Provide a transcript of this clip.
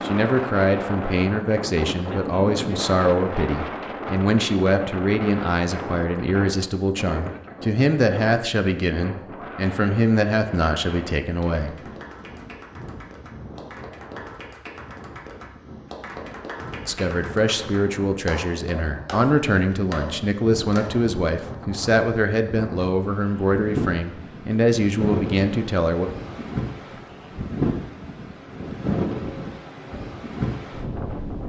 She never cried from pain or vexation, but always from sorrow or pity. And when she wept, her radiant eyes acquired an irresistible charm. To him that hath shall be given, and from him that hath not shall be taken away. Discovered fresh spiritual treasures in her. On returning to lunch, Nicholas went up to his wife, who sat with her head bent low over her embroidery frame, and as usual began to tell her what